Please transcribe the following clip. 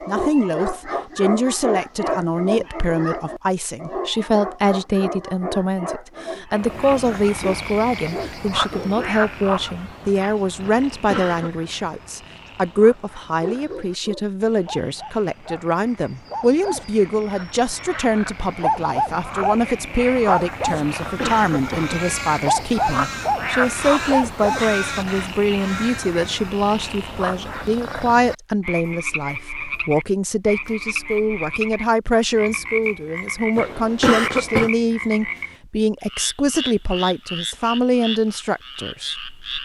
Nothing loath, Ginger selected an ornate pyramid of icing. She felt agitated and tormented, and the cause of this was Corrigan, whom she could not help watching. The air was rent by their angry shouts. A group of highly appreciative villagers collected round them. William's Bugle had just returned to public life after one of its periodic terms of retirement into his father's keeping. She was so pleased by praise from this brilliant beauty that she blushed with pleasure. Leading a quiet and blameless life, walking sedately to school, working at high pressure in school, doing his homework conscientiously in the evening, being exquisitely polite to his family and instructors.